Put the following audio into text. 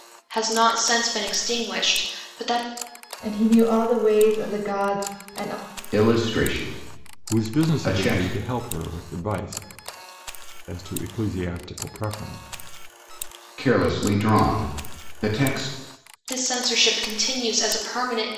has not since been extinguished, but that... And he knew all the ways of the gods and... Illustration. Whose business it would be to help her with advice as to ecclesiastical preference. Carelessly drawn. The text. This censorship continues as a permanent